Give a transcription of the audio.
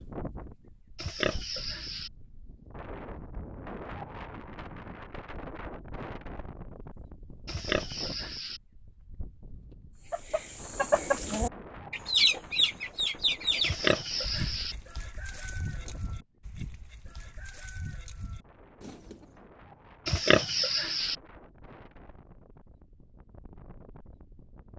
(no speech)